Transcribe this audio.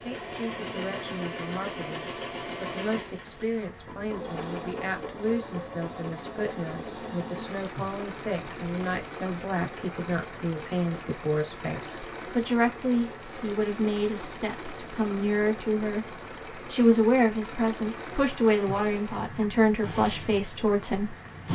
Fate's sense of direction is remarkable, but the most experienced plainsman would be apt to lose himself in his foothills, with the snow falling thick and the night so black he could not see his hand before his face. But directly he would have made a step to come nearer to her, she was aware of his presence, pushed away the watering pot, and turned her flushed face towards him.